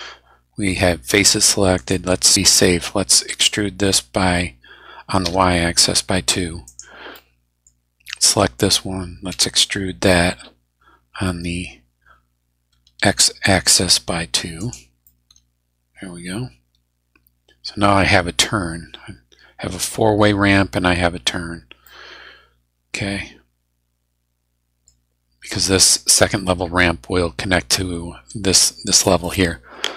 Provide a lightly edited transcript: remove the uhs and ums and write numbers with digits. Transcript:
We have faces selected. Let's be safe. Let's extrude this on the y-axis by 2. Select this one. Let's extrude that on the x-axis by 2. There we go. So now I have a turn. I have a 4-way ramp and I have a turn. Okay. Because this second level ramp will connect to this level here.